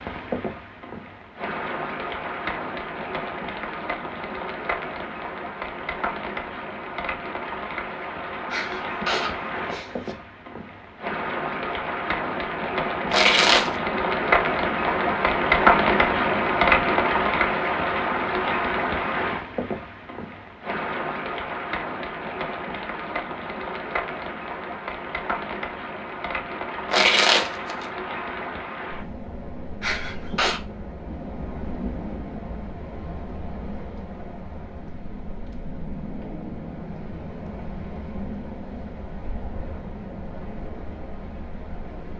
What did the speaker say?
(no speech)